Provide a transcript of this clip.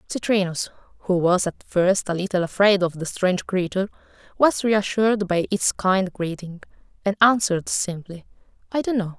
Citrinus, who was at first a little afraid of the strange creature, was reassured by its kind greeting, and answered simply, "I don't know."